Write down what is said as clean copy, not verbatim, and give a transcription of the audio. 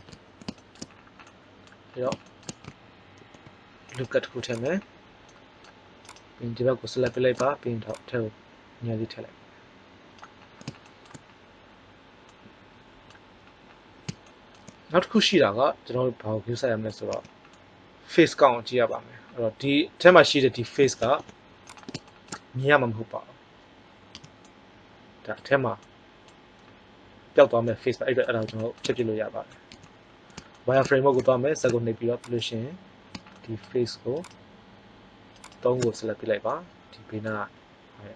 ပြီးတော့လူကတ်တစ်ခုထည့်မယ်ပြီးဒီဘက်ကို select ပေးလိုက်ပါပြီးတော့ထဲကိုညှပ်လေးထည့်လိုက်နောက်တစ်ခုရှိတာကကျွန်တော်တို့ဘာကို view ဆိုင်ရမလဲဆိုတော့ face count ကြည့်ရပါမယ်အဲ့တော့ဒီအထက်မှာရှိတဲ့ဒီ face ကမြင်ရမှာမဟုတ်ပါဘူးဒါအထက်မှာပျောက်သွားမယ် face ပါအဲ့ဒါကိုကျွန်တော်ဖြတ်ပြလို့ရပါတယ် wireframe ကိုသွားမယ်စက်ကိုနှိပ်ပြီးတော့ပြီးလို့ရှိရင်ဒီ face ကို3ကို select ပြလိုက်ပါဒီဘေးနား